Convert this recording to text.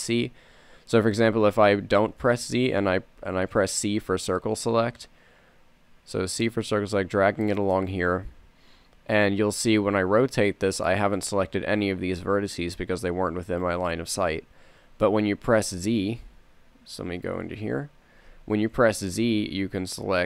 C. So for example, if I don't press Z and I press C for circle select, so C for circle select, dragging it along here, and you'll see when I rotate this, I haven't selected any of these vertices because they weren't within my line of sight. But when you press Z, so let me go into here, when you press Z, you can select